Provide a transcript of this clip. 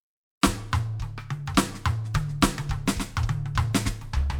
(no speech)